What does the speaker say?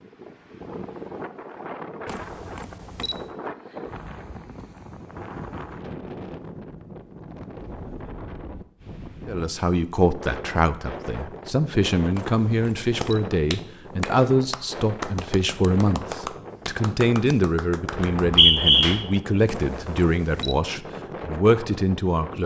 Tell us how you caught that trout up there. Some fishermen come here and fish for a day, and others stop and fish for a month. Contained in the river between Reading and Henley, we collected during that wash and worked it into our clothes.